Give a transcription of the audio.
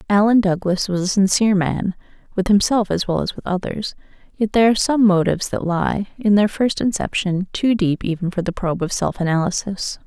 Alan Douglas was a sincere man, with himself as well as with others, yet there are some motives that lie, in their first inception, too deep even for the probe of self-analysis.